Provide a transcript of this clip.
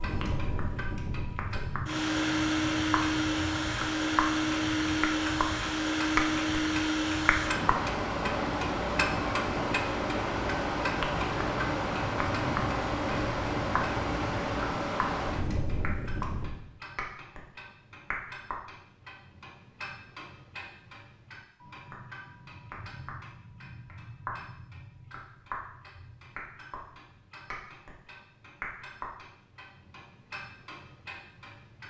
(no speech)